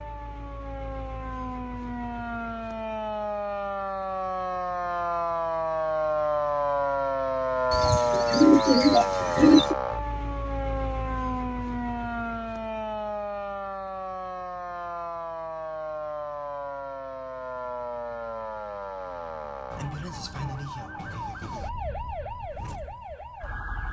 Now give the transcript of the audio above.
Ambulance is finally here. Okay.